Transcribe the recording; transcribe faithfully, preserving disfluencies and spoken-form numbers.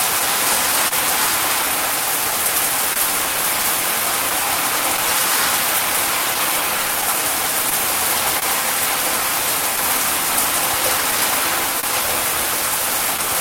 (no speech)